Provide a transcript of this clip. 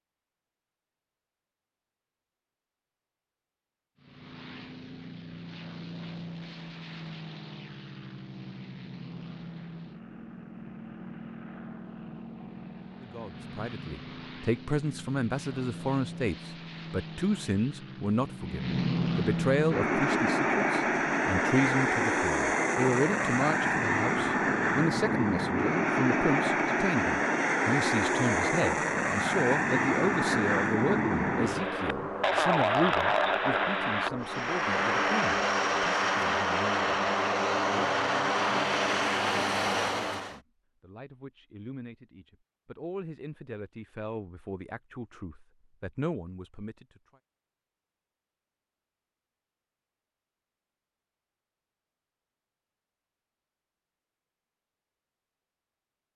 Gods privately take presents from ambassadors of foreign states, but 2 sins were not forgiven: the betrayal of priestly secrets and treason to the crown. They were ready to march to the house when the second messenger from the prince detained them. Ulysses turned his head and saw that the overseer of the workmen, Ezekiel, son of Reuben, was beating some subordinate of the queen. The light of which illuminated Egypt. But all his infidelity fell before the actual truth that no one was permitted to try.